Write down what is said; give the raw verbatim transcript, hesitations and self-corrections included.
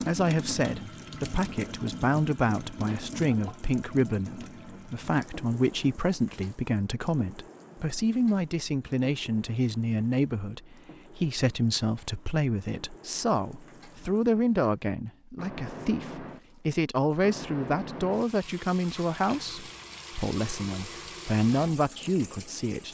As I have said, the packet was bound about by a string of pink ribbon, a fact on which he presently began to comment. Perceiving my disinclination to his near neighbourhood, he set himself to play with it. "So, through the window again, like a thief. Is it always through that door that you come into a house?" Poor Lessingham, where none but you could see it